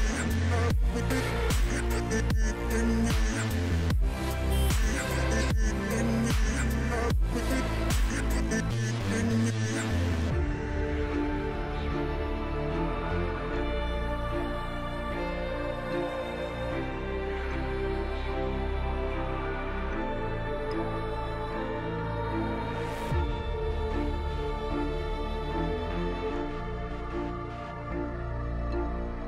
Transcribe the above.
(no speech)